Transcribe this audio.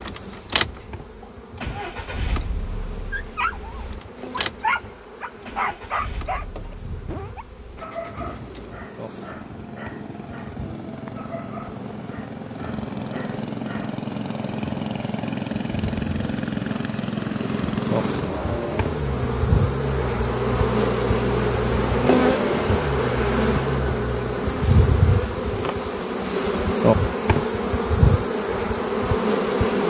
Oh, oh, oh.